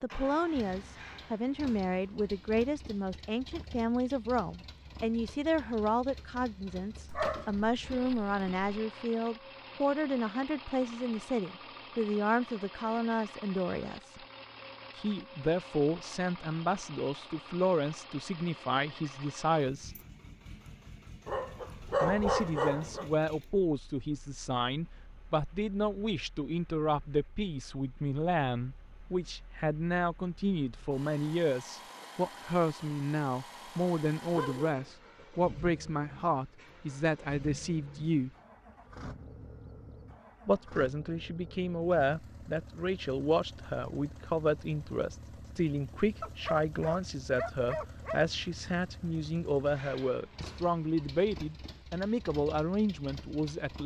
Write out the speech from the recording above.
The Polonias have intermarried with the greatest and most ancient families of Rome, and you see their heraldic cognizance, a mushroom or on an azure field, quartered in 100 places in the city, through the arms of the Colonnas and Dorias. He therefore sent ambassadors to Florence to signify his desires. Many citizens were opposed to his design, but did not wish to interrupt the peace with Milan, which had now continued for many years. What hurts me now, more than all the rest, what breaks my heart, is that I deceived you. But presently she became aware that Rachel watched her with covert interest, stealing quick, shy glances at her as she sat musing over her work. Strongly debated, an amicable arrangement was at